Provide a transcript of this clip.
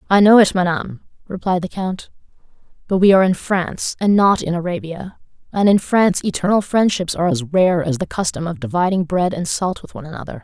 "I know it, madame," replied the Count. "But we are in France, and not in Arabia, and in France eternal friendships are as rare as the custom of dividing bread and salt with one another.